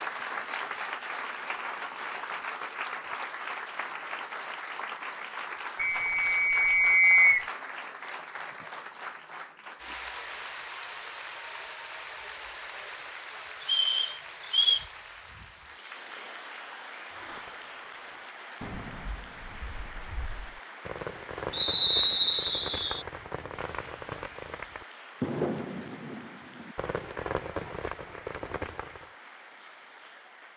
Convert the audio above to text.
(no speech)